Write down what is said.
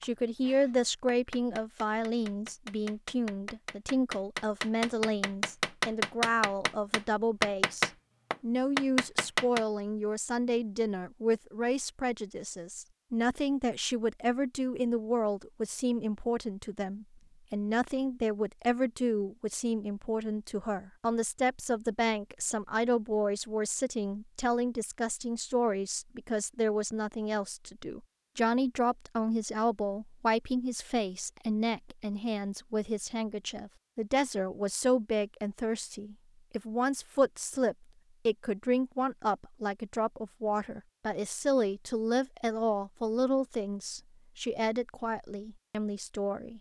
She could hear the scraping of violins being tuned, the tinkle of mandolins, and the growl of a double bass. No use spoiling your Sunday dinner with race prejudices. Nothing that she would ever do in the world would seem important to them, and nothing they would ever do would seem important to her. On the steps of the bank, some idle boys were sitting, telling disgusting stories because there was nothing else to do. Johnny dropped on his elbow, wiping his face and neck and hands with his handkerchief. The desert was so big and thirsty. If one's foot slipped, it could drink one up like a drop of water. But it's silly to live at all for little things, she added quietly. Family story.